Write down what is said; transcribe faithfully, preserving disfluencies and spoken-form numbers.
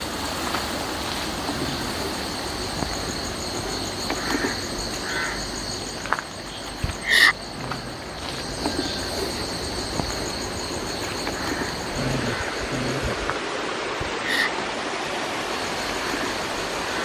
(no speech)